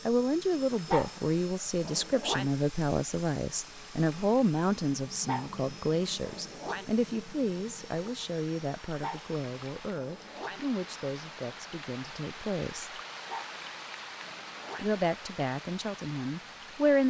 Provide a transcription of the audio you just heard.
I will lend you a little book where you will see a description of a palace of ice, and of whole mountains of snow called glaciers, and if you please, I will show you that part of the globe, or earth, in which those effects begin to take place. Go back to Bath and Cheltenham, where in